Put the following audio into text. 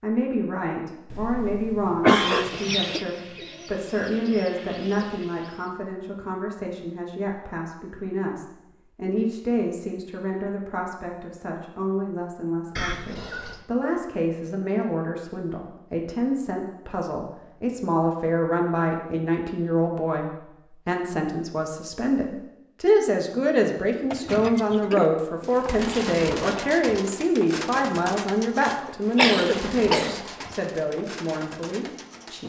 I may be right, or I may be wrong in this conjecture, but certain it is that nothing like confidential conversation has yet passed between us, and each day seems to render the prospect of such only less and less likely. The last case is a mail order swindle, a 10-cent puzzle, a small affair run by a 19-year-old boy, and sentence was suspended. "'Tis as good as breaking stones on the road for 4d. a day, or carrying seaweed 5 miles on your back to manure the potatoes," said Billy, mournfully.